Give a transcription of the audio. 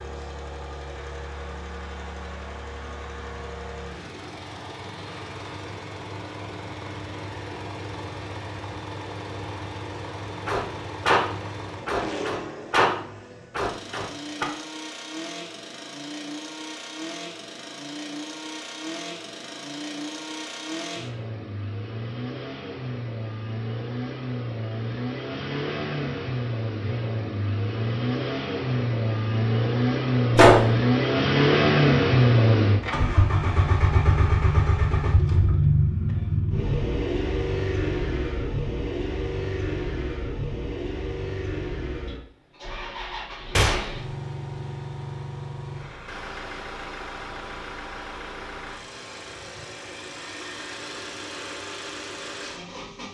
(no speech)